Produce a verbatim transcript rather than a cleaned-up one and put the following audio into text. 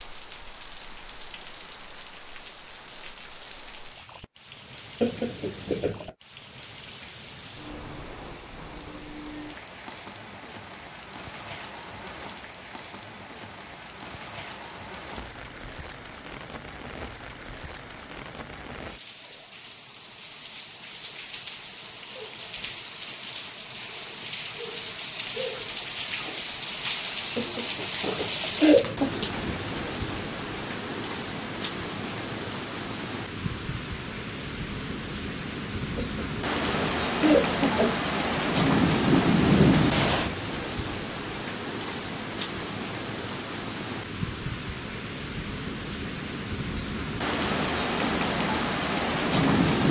(no speech)